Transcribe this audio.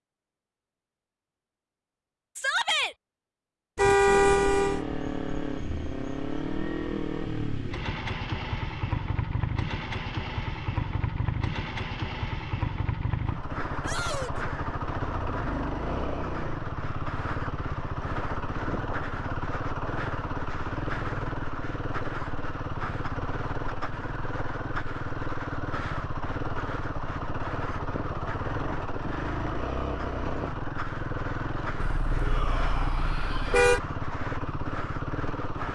(no speech)